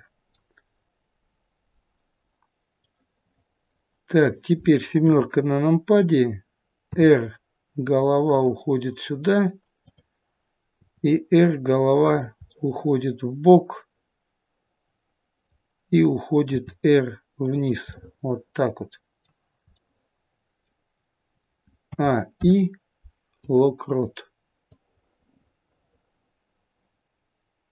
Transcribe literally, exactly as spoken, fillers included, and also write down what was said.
Так, теперь семерка на нампаде. R голова уходит сюда. И R голова уходит в бок. И уходит R вниз. Вот так вот. А, и локрот.